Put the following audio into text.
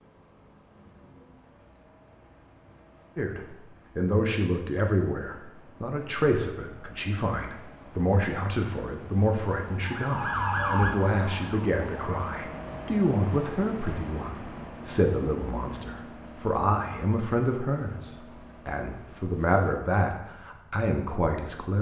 And though she looked everywhere, not a trace of it could she find. The more she hunted for it, the more frightened she got, and at last she began to cry. "Do you want with her, pretty one?" said the little monster, "for I am a friend of hers, and, for the matter of that, I am quite as clever as she."